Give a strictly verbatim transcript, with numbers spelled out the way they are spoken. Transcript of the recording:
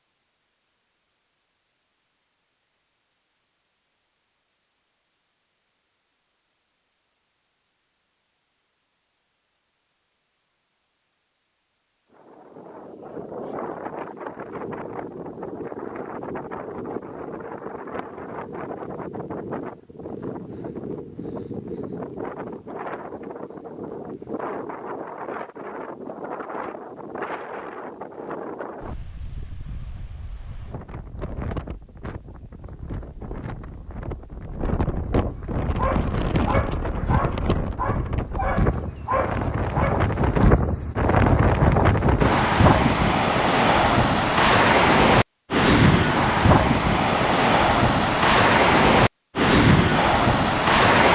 (no speech)